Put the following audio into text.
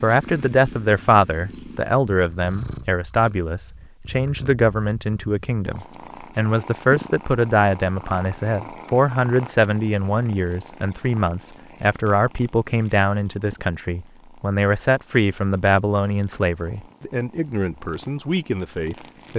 For after the death of their father, the elder of them, Aristobulus, changed the government into a kingdom, and was the first that put a diadem upon his head. 471 years and 3 months after our people came down into this country, when they were set free from the Babylonian slavery. And ignorant persons, weak in the faith,